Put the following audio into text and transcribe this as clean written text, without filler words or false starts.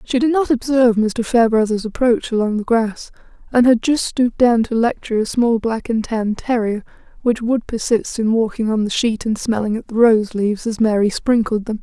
She did not observe Mr. Fairbrother's approach along the grass, and had just stooped down to lecture a small black and tan terrier, which would persist in walking on the sheet and smelling at the rose leaves as Mary sprinkled them.